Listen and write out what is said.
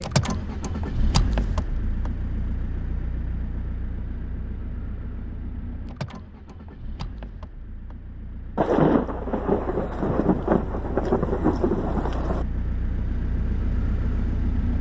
(no speech)